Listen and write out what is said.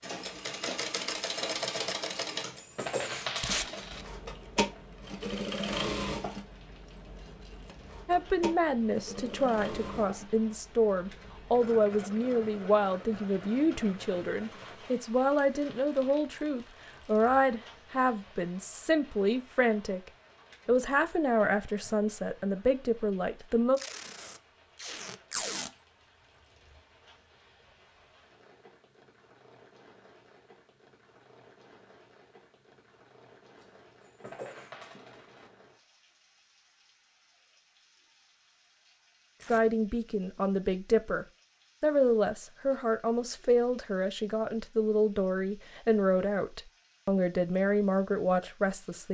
Have been madness to try to cross in the storm, although I was nearly wild thinking of you two children. It's well I didn't know the whole truth, or I'd have been simply frantic." It was half an hour after sunset, and the Big Dipper light, the most guiding beacon on the Big Dipper. Nevertheless, her heart almost failed her as she got into the little dory and rowed out. No longer did Mary Margaret watch restlessly